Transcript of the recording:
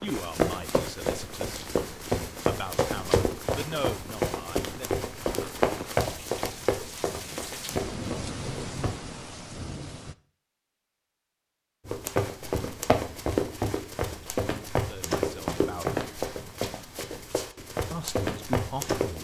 You are mighty solicitous about Hammer, but no, not mine. Myself about it. Customers be offering